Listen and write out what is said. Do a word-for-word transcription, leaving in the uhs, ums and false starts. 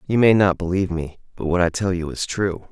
You may not believe me, but what I tell you is true.